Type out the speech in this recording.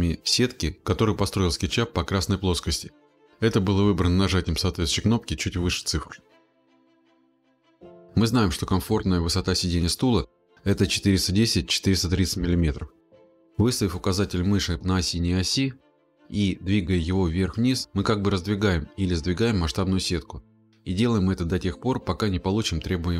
в сетке, который построил SketchUp по красной плоскости. Это было выбрано нажатием соответствующей кнопки чуть выше цифр. Мы знаем, что комфортная высота сидения стула – это 410-430 мм. Выставив указатель мыши на осине оси и двигая его вверх-вниз, мы как бы раздвигаем или сдвигаем масштабную сетку. И делаем это до тех пор, пока не получим требуемый